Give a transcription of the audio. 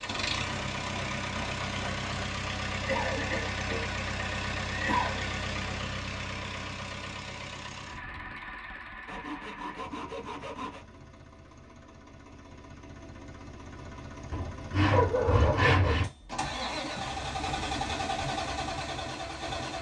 (no speech)